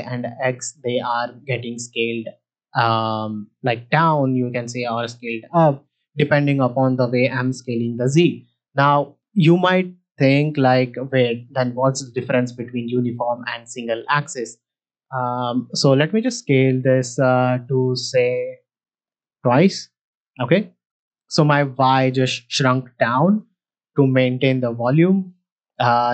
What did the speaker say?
and eggs, they are getting scaled like down, you can say, or scaled up, depending upon the way I'm scaling the Z. Now you might think like, wait, then what's the difference between uniform and single axis? So let me just scale this to say twice. Okay, so my Y just shrunk down to maintain the volume.